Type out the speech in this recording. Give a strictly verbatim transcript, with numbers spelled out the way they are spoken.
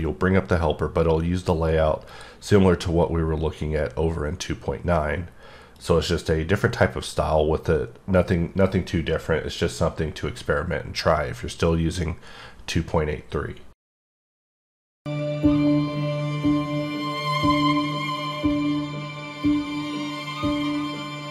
You'll bring up the helper, but it'll use the layout similar to what we were looking at over in two point nine. So it's just a different type of style with it. Nothing, nothing too different. It's just something to experiment and try if you're still using two point eight three.